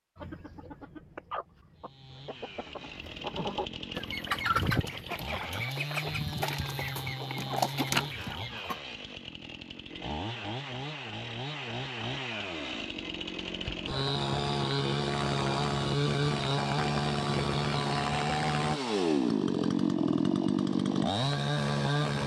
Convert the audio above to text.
(no speech)